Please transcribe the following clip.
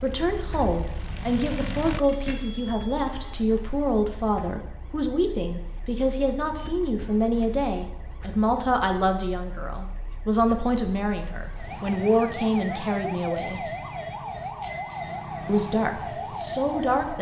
Return home, and give the 4 gold pieces you have left to your poor old father, who is weeping because he has not seen you for many a day. At Malta, I loved a young girl, was on the point of marrying her, when war came and carried me away. It was dark, so dark that